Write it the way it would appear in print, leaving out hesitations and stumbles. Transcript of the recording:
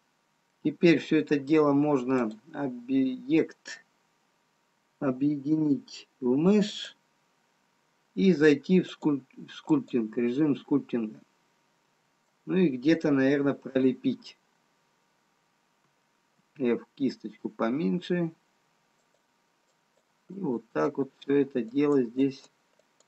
Теперь все это дело можно объединить в Mesh и зайти в скульптинг, режим скульптинга. Ну и где-то, наверное, пролепить. F кисточку поменьше. И вот так вот все это дело здесь